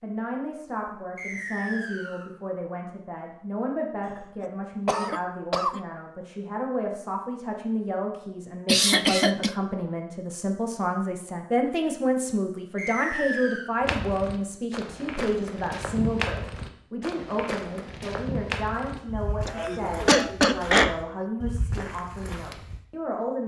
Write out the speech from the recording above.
At 9 they stopped work and sang as usual before they went to bed. No one but Beth could get much music out of the old piano, but she had a way of softly touching the yellow keys and making a pleasant accompaniment to the simple songs they sang. Then things went smoothly, for Don Pedro defied the world in a speech of 2 pages without a single break. We didn't open it, but we are dying to know what he said. How you were awfully young. You are old enough